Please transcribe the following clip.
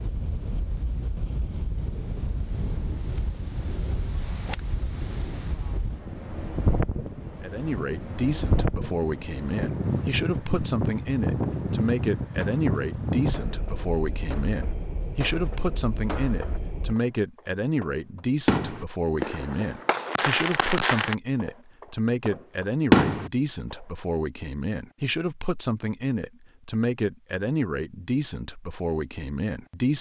At any rate, decent before we came in. He should have put something in it to make it, at any rate, decent before we came in. He should have put something in it to make it, at any rate, decent before we came in. He should have put something in it to make it, at any rate, decent before we came in. He should have put something in it to make it, at any rate, decent before we came in.